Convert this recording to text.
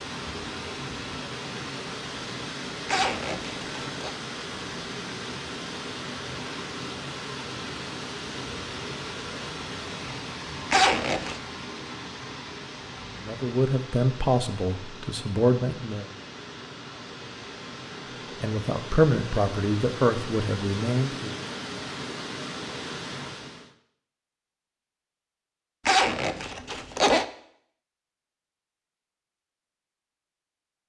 It would have been possible to subordinate men, and without permanent property the earth would have remained.